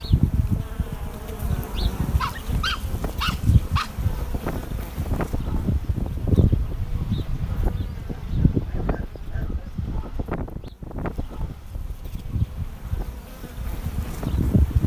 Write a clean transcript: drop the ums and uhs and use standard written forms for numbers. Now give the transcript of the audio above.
(no speech)